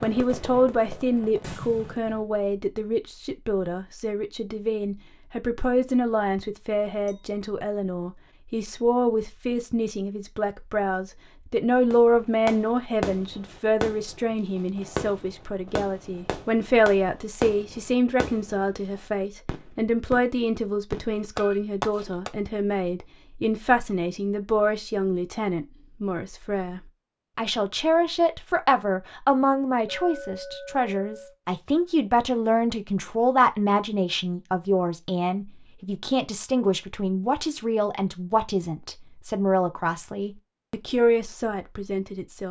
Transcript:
When he was told by thin lipped, cool Colonel Wade that the rich shipbuilder, Sir Richard Devine, had proposed an alliance with fair haired, gentle Ellinor, he swore, with fierce knitting of his black brows, that no law of man nor Heaven should further restrain him in his selfish prodigality. When fairly out to sea, she seemed reconciled to her fate, and employed the intervals between scolding her daughter and her maid in fascinating the boorish young lieutenant, Maurice Frere. "I shall cherish it for ever among my choicest treasures." "I think you'd better learn to control that imagination of yours, Anne, if you can't distinguish between what is real and what isn't," said Marilla crossly. A curious sight presented itself.